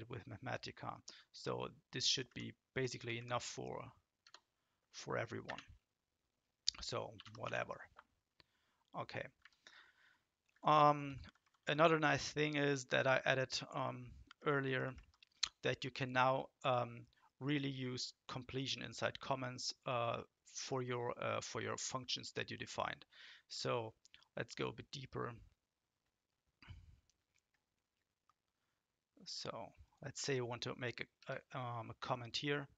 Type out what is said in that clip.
with Mathematica. So this should be basically enough for everyone. So whatever. Okay. Another nice thing is that I added earlier that you can now really use completion inside comments for your functions that you defined. So let's go a bit deeper. So let's say you want to make a comment here.